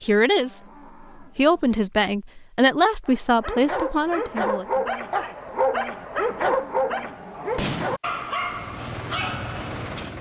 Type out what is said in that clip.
Here it is." He opened his bag, and at last we saw placed upon our table